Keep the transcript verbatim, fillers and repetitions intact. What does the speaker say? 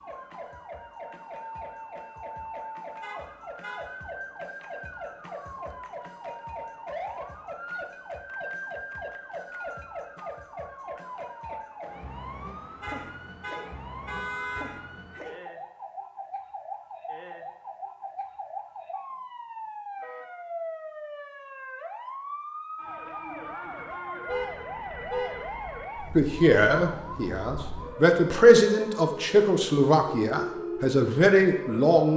Could hear, he adds, that the president of Czechoslovakia has a very long